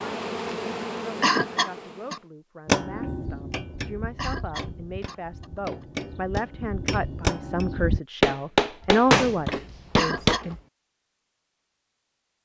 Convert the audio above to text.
Got the rope loop around the mast stump, drew myself up, and made fast the boat. My left hand cut by some cursed shell, and all for what?